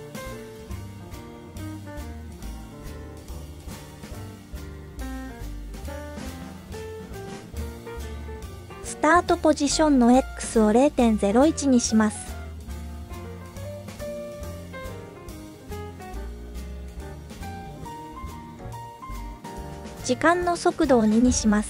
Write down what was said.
スタートポジションの X を 0.01 にします。時間の速度を2にします。